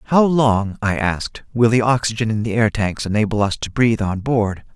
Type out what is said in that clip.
"How long," I asked, "will the oxygen in the air tanks enable us to breathe on board?"